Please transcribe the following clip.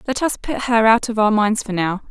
Let us put her out of our minds for now,